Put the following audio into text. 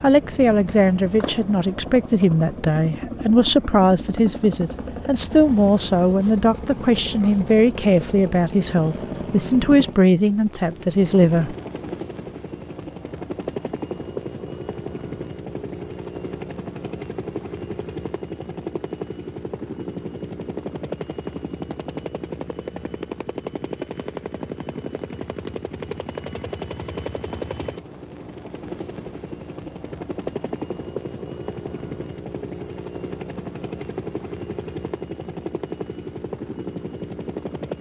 Alexey Alexandrovitch had not expected him that day, and was surprised at his visit, and still more so when the doctor questioned him very carefully about his health, listened to his breathing, and tapped at his liver.